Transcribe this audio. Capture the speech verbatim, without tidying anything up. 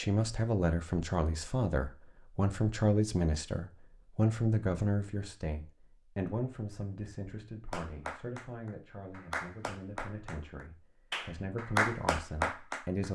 She must have a letter from Charlie's father, one from Charlie's minister, one from the governor of your state, and one from some disinterested party certifying that Charlie has never been in the penitentiary, has never committed arson, and is